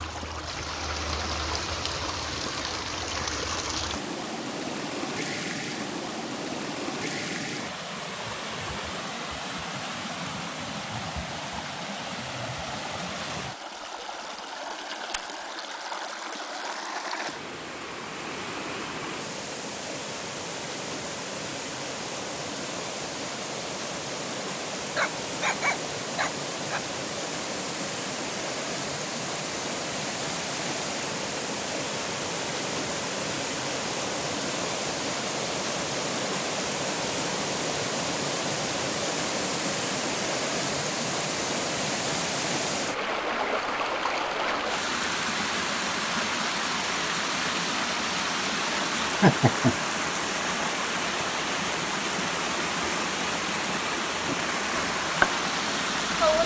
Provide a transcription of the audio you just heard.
(no speech)